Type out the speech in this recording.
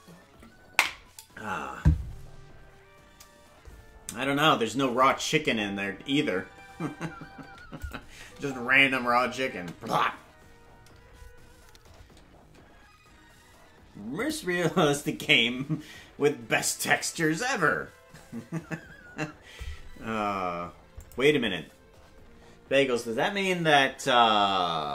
I don't know. There's no raw chicken in there either. Just random raw chicken. Blah. Most realistic game with best textures ever. Wait a minute. Bagels, does that mean that